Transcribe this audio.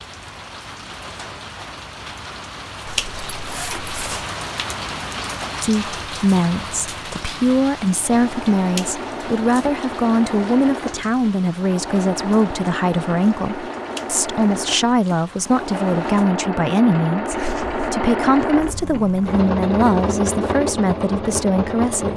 Deep merits, the pure and seraphic Marys, would rather have gone to a woman of the town than have raised Cosette's robe to the height of her ankle. This almost shy love was not devoid of gallantry by any means. To pay compliments to the woman whom a man loves is the first method of bestowing caresses.